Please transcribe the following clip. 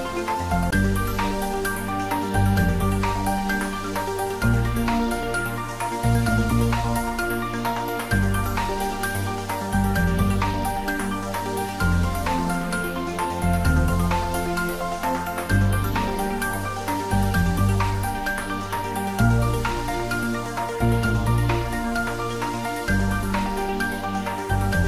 (no speech)